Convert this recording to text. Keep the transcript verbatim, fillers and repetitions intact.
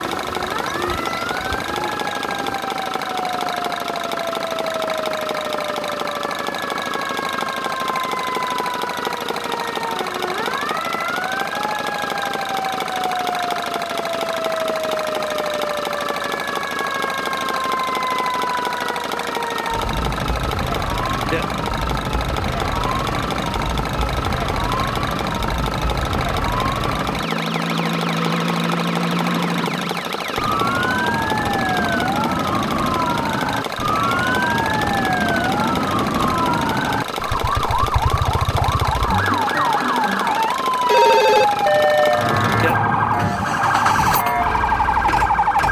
(no speech)